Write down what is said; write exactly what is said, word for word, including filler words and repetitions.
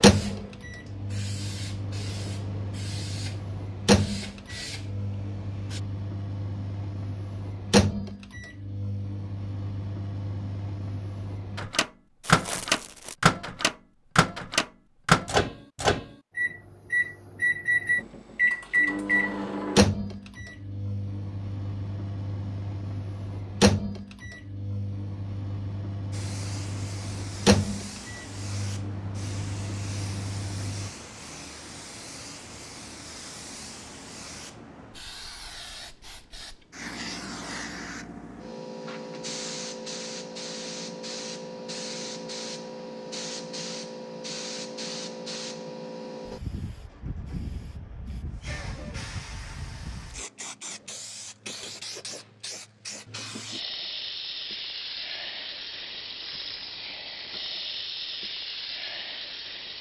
(no speech)